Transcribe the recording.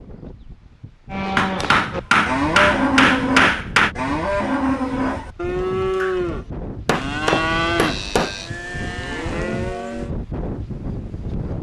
(no speech)